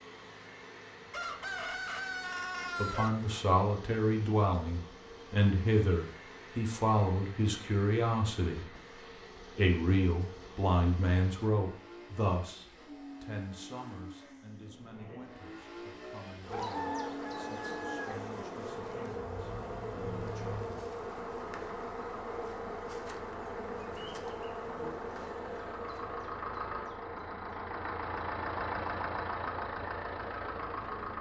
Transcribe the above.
upon the solitary dwelling, and hither he followed his curiosity. A real blind man's rope. Thus 10 summers and as many winters have come and gone since the strange disappearance of the child.